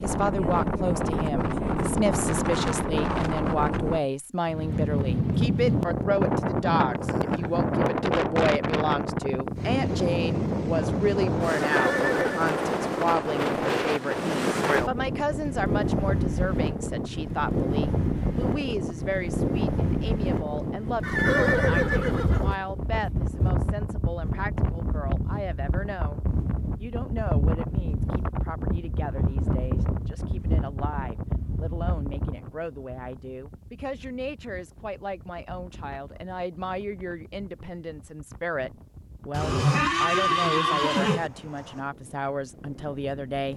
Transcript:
His father walked close to him, sniffed suspiciously, and then walked away, smiling bitterly. "Keep it or throw it to the dogs if you won't give it to the boy it belongs to." Aunt Jane was really worn out over Constance wobbling with her favorite niece. "But my cousins are much more deserving," said she thoughtfully. "Louise is very sweet and amiable and loves you more than I do, while Beth is the most sensible and practical girl I have ever known." "You don't know what it means keeping property together these days, just keeping it alive, let alone making it grow the way I do." "Because your nature is quite like my own, child, and I admire your independence and spirit." "Well, I don't know if I ever had too much in office hours until the other day.